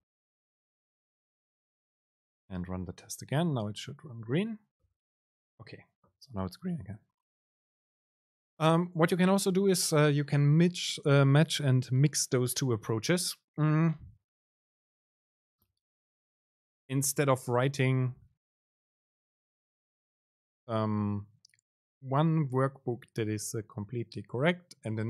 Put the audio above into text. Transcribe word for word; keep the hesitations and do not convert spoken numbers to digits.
And run the test again. Now it should run green. Okay, so now it's green again. Um, what you can also do is uh, you can match, uh, match and mix those two approaches. Mm. Instead of writing um, one workbook that is uh, completely correct and then